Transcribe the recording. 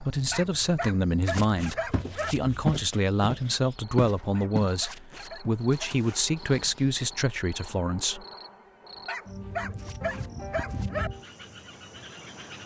But instead of settling them in his mind, he unconsciously allowed himself to dwell upon the words with which he would seek to excuse his treachery to Florence.